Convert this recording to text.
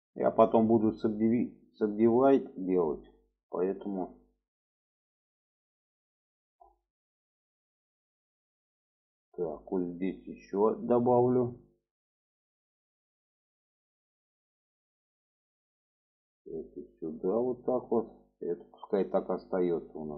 Я потом буду Subdivide делать, поэтому так, вот здесь еще добавлю. Это сюда вот так вот. Это пускай так остается у нас.